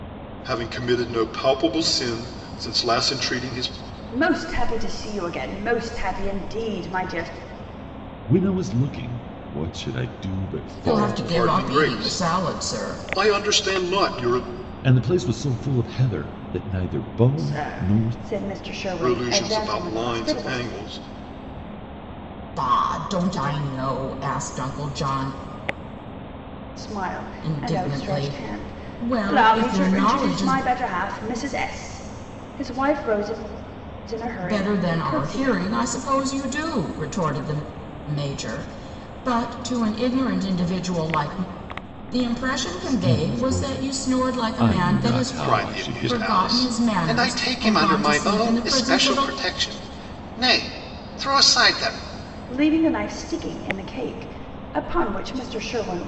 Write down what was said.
Having committed no palpable sin since last entreating his... Most happy to see you again. Most happy indeed, my dear. When I was looking, what should I do but fall? You'll have to give up eating the salad, sir. I understand not. You're a... And the place was so full of heather that neither bone nor... said Mr. Sherwood. Illusions about lines and angles. Ah, don't I know? Asked Uncle John. Smiled indignantly. Well, allow me to introduce my better half, Mrs. S. His wife rose in a hurry. Better than our hearing, I suppose you do, retorted the Major. But to an ignorant individual like me, the impression conveyed was that you snored like a man that has forgotten his manners. And I take him under my own especial protection. Nay, throw aside that. Leaving the knife sticking in the cake, upon which Mr. Sherwin